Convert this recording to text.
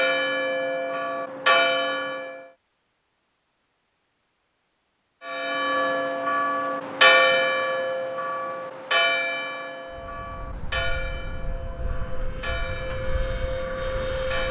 (no speech)